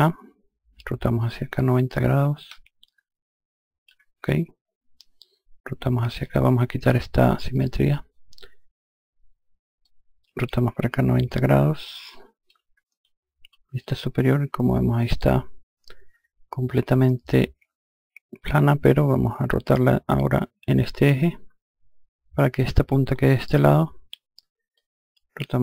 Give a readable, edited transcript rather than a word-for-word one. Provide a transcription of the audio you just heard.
acá, rotamos hacia acá 90 grados, ok, rotamos hacia acá, vamos a quitar esta simetría, rotamos para acá 90 grados, vista superior, como vemos ahí está completamente plana, pero vamos a rotarla ahora en este eje para que esta punta quede de este lado, rotamos